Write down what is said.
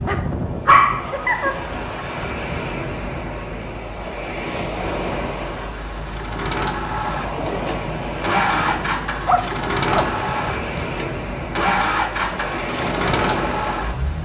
(no speech)